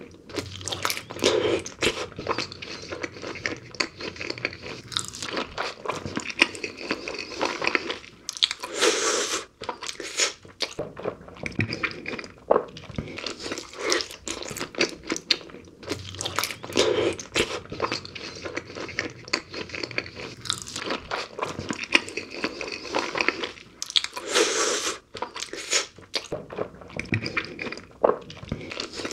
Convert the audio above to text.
(no speech)